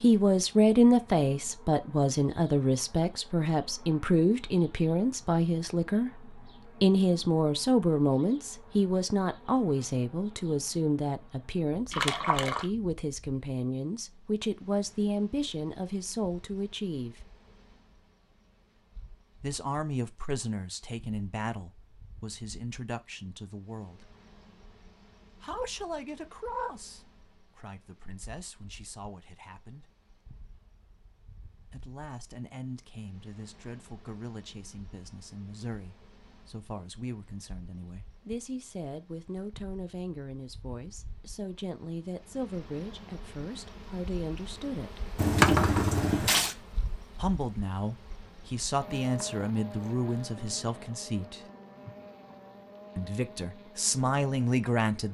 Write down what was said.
He was red in the face, but was in other respects perhaps improved in appearance by his liquor. In his more sober moments, he was not always able to assume that appearance of equality with his companions which it was the ambition of his soul to achieve. This army of prisoners taken in battle was his introduction to the world. "How shall I get across?" cried the princess when she saw what had happened. At last an end came to this dreadful guerrilla chasing business in Missouri, so far as we were concerned anyway. This he said with no tone of anger in his voice, so gently that Silverbridge, at first, hardly understood it. Humbled now, he sought the answer amid the ruins of his self-conceit. And Victor smilingly granted